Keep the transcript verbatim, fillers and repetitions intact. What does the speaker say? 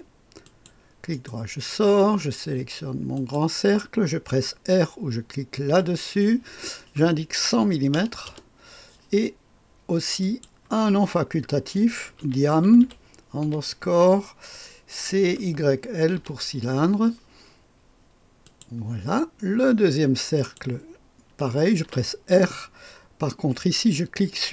Clic droit, je sors, je sélectionne mon grand cercle, je presse R ou je clique là-dessus, j'indique cent millimètres et aussi un nom facultatif, diam, underscore, C Y L pour cylindre. Voilà, le deuxième cercle, pareil, je presse R. Par contre, ici, je clique